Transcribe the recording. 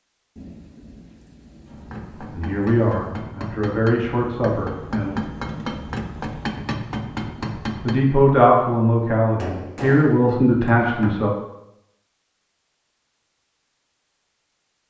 And here we are, after a very short supper, in the Depot Doubtful locality. Here Wilson detached himself